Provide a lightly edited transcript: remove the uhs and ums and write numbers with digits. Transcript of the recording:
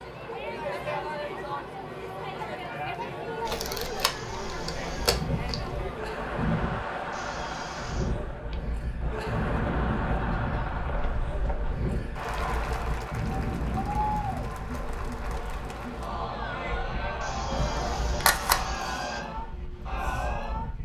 (no speech)